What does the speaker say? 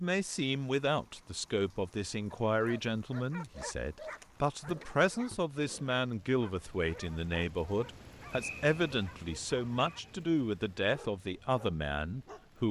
may seem without the scope of this inquiry, gentlemen," he said, "but the presence of this man Gilverthwaite in the neighbourhood has evidently so much to do with the death of the other man,